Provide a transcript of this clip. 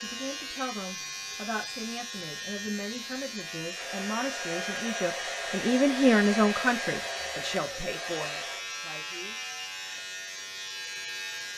He began to tell them about St. Anthony and of the many hermitages and monasteries in Egypt, and even here in his own country. "But she'll pay for it," cried he.